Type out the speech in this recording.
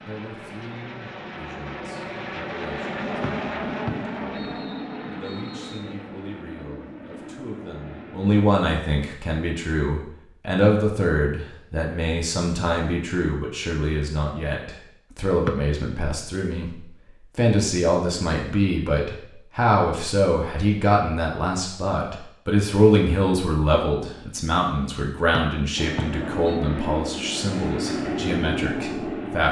Level 3 visions. Though each seem equally real, of two of them, only one, I think, can be true, and of the third, that may sometime be true, but surely is not yet. A thrill of amazement passed through me. Fantasy all this might be, but how, if so, had he gotten that last thought? But its rolling hills were leveled, its mountains were ground and shaped into cold and polished symbols, geometric,